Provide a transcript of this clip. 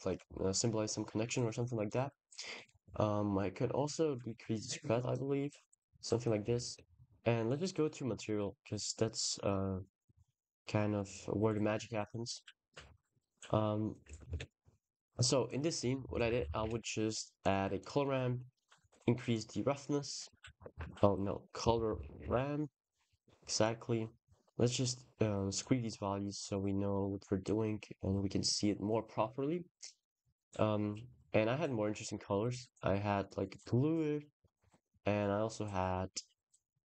like symbolize some connection or something like that. I could also decrease the spread, I believe, something like this. And let's just go to material, because that's kind of where the magic happens. So in this scene, what I did, I would just add a color ramp, increase the roughness. Oh no, color ramp, exactly. Let's just screen these values so we know what we're doing and we can see it more properly. And I had more interesting colors. I had like fluid, and I also had